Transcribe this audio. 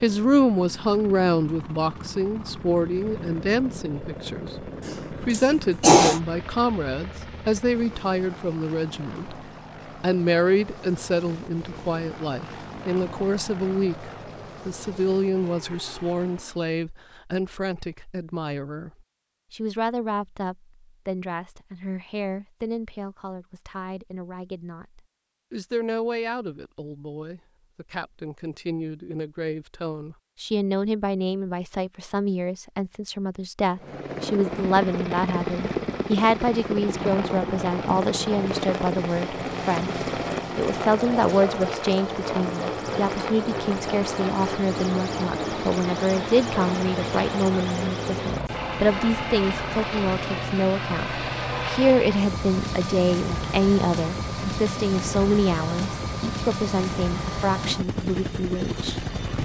His room was hung round with boxing, sporting, and dancing pictures, presented to him by comrades as they retired from the regiment, and married and settled into quiet life. In the course of a week the civilian was her sworn slave and frantic admirer. She was rather wrapped up than dressed, and her hair, thin and pale colored, was tied in a ragged knot. "Is there no way out of it, old boy?" the captain continued in a grave tone. She had known him by name and by sight for some years, and since her mother's death (she was 11 when that happened) he had by degrees grown to represent all that she understood by the word friend. It was seldom that words were exchanged between them. The opportunity came scarcely oftener than once a month, but whenever it did come it made a bright moment in her existence. But of these things Clerkenwell took no account. Here it had been a day like any other, consisting of so many hours, each representing a fraction of the weekly wage.